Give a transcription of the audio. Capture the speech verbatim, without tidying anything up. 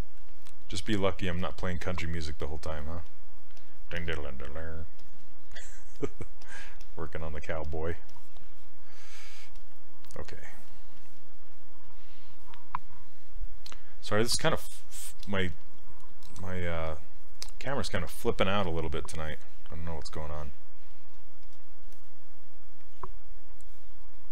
Just be lucky I'm not playing country music the whole time, huh? Ding ding ding ding. Working on the cowboy. Okay. Sorry, this is kind of f my my uh, camera's kind of flipping out a little bit tonight. I don't know what's going on.